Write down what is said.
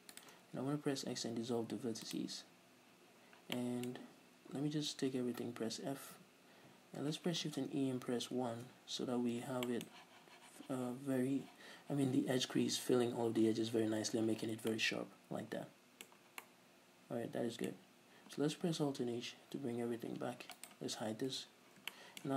And I'm going to press X and dissolve the vertices. And let me just take everything, press F, and let's press Shift and E and press 1 so that we have it the edge crease filling all of the edges very nicely and making it very sharp like that. Alright, that is good. So let's press Alt and H to bring everything back. Let's hide this.